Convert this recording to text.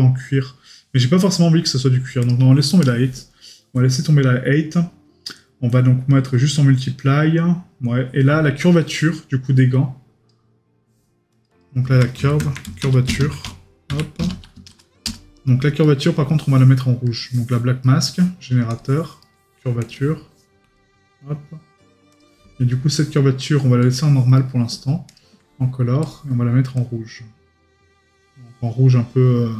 en cuir. Mais j'ai pas forcément envie que ça soit du cuir. Donc on laisse tomber la 8. On va laisser tomber la 8. On va donc mettre juste en multiply. Ouais. Et là, la curvature, du coup, des gants. Donc là, la curvature. Hop. Donc la curvature, par contre, on va la mettre en rouge. Donc la black mask, générateur, curvature. Hop. Et du coup, cette curvature, on va la laisser en normal pour l'instant. En color. Et on va la mettre en rouge. Donc, en rouge un peu